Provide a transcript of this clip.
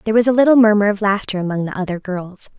There was a little murmur of laughter among the other girls.